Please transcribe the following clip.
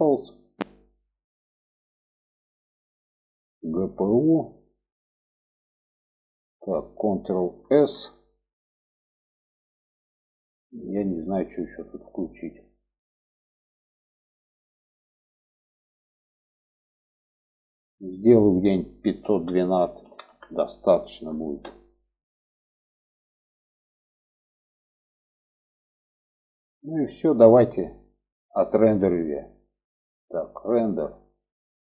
false. GPU. Так, Ctrl-S. Я не знаю, что еще тут включить. Сделаю где-нибудь 512. Достаточно будет. Ну и все, давайте отрендерю я. Так, рендер.